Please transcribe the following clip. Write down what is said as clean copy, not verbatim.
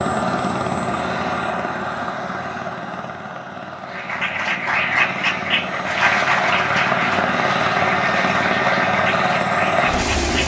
(no speech)